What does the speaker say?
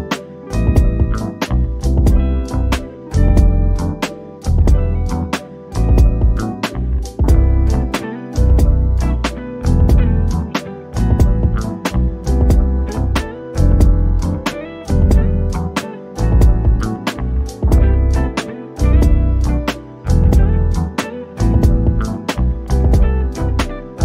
(no speech)